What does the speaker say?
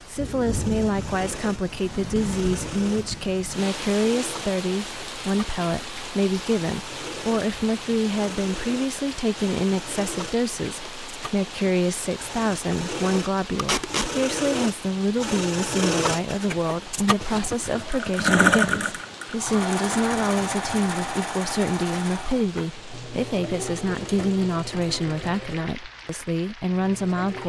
Syphilis may likewise complicate the disease, in which case Mercurius 30, 1 pellet, may be given, or if mercury had been previously taken in excessive doses, Mercurius 6000, 1 globule, scarcely has the little beings in the light of the world when the process of purgation begins. This end is not always attained with equal certainty and rapidity if Apis is not given an alteration with aconite and runs a mild course